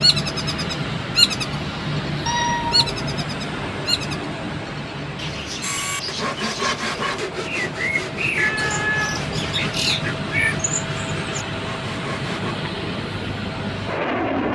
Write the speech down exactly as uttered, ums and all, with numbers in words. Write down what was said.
(no speech)